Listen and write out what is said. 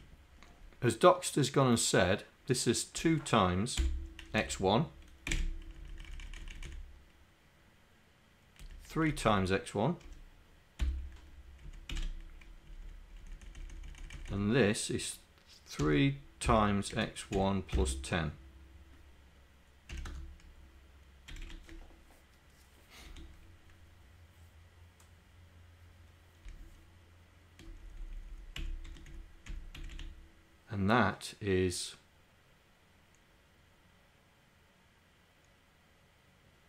As Doxter's gone and said, this is 2 times x1, 3 times x1, and this is 3 times x1 plus 10. And that is